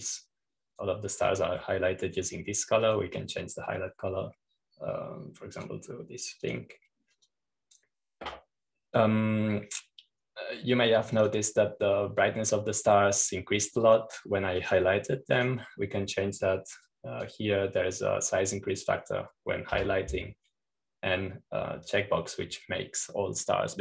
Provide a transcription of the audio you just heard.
all of the stars are highlighted using this color. We can change the highlight color, for example, to this pink. You may have noticed that the brightness of the stars increased a lot when I highlighted them. We can change that. Here there's a size increase factor when highlighting, and a checkbox which makes all stars